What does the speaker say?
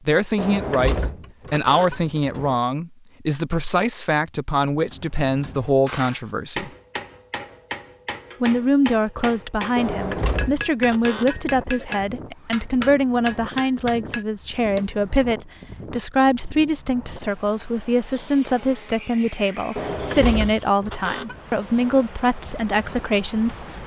Their thinking it right, and our thinking it wrong, is the precise fact upon which depends the whole controversy." When the room door closed behind him, Mr. Grimwood lifted up his head, and converting one of the hind legs of his chair into a pivot, described 3 distinct circles with the assistance of his stick and the table, sitting in it all the time, of mingled threats and execrations,